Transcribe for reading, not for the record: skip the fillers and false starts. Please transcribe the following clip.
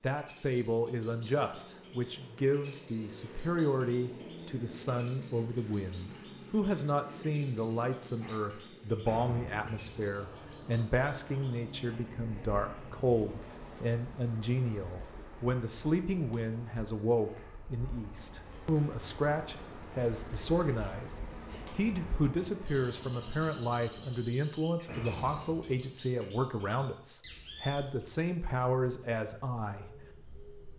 That fable is unjust, which gives the superiority to the sun over the wind. Who has not seen the lightsome earth, the balmy atmosphere, and basking nature become dark, cold, and ungenial, when the sleeping wind has awoke in the east, whom a scratch has disorganized? He who disappears from apparent life under the influence of the hostile agency at work around us had the same powers as I.